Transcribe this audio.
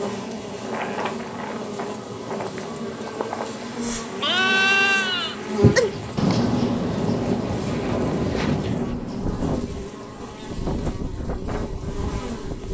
(no speech)